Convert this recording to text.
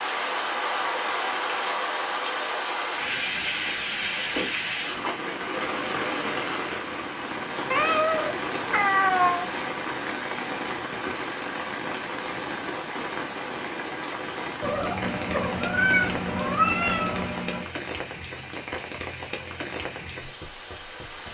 (no speech)